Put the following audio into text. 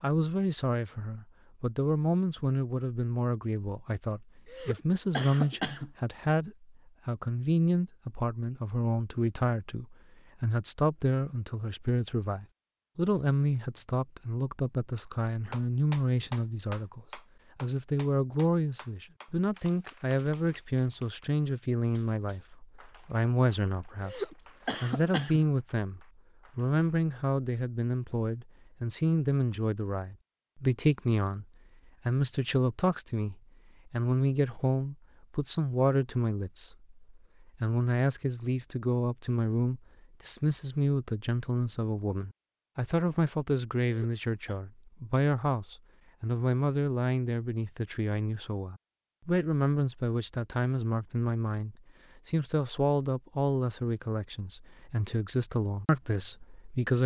I was very sorry for her, but there were moments when it would have been more agreeable, I thought, if Mrs. Gummidge had had a convenient apartment of her own to retire to, and had stopped there until her spirits revived. Little Emily had stopped and looked up at the sky in her enumeration of these articles, as if they were a glorious vision. I do not think I have ever experienced so strange a feeling in my life. I am wiser now, perhaps, as that of being with them, remembering how they had been employed, and seeing them enjoy the ride. They take me on, and Mr. Chillip talks to me, and when we get home, puts some water to my lips, and when I ask his leave to go up to my room, dismisses me with the gentleness of a woman. I thought of my father's grave in the churchyard, by our house, and of my mother lying there beneath the tree I knew so well. The great remembrance by which that time is marked in my mind seems to have swallowed up all lesser recollections, and to exist alone. Mark this, because